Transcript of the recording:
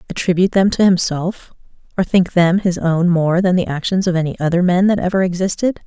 attribute them to himself, or think them his own more than the actions of any other men that ever existed?